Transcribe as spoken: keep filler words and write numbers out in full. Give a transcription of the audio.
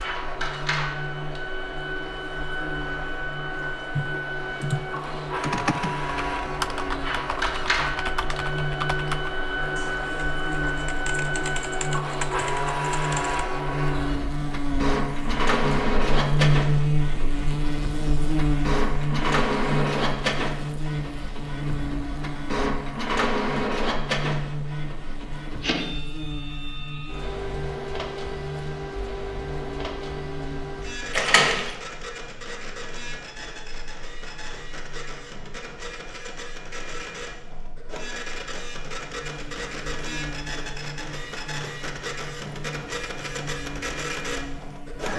(no speech)